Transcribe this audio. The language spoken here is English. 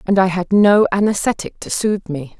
and I had no anesthetic to soothe me.